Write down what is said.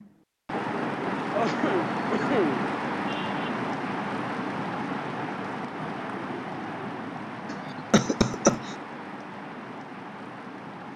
(no speech)